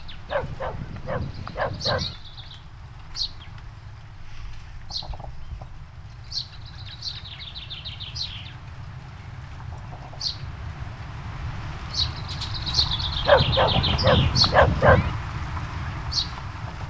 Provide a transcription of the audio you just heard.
(no speech)